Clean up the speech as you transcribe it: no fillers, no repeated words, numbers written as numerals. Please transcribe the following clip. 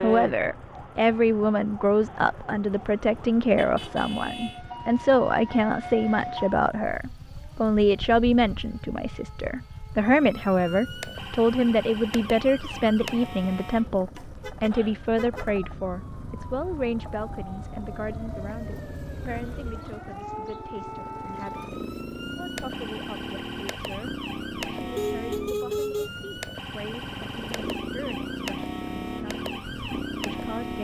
However, every woman grows up under the protecting care of someone, and so I cannot say much about her. Only it shall be mentioned to my sister." The hermit, however, told him that it would be better to spend the evening in the temple, and to be further prayed for. Its well-arranged balconies and the gardens around it, apparently betokens the good taste of its inhabitants. What possible object to observe? It carries the bottom of the sea, waves, and even birds expressing on its countenance, which caused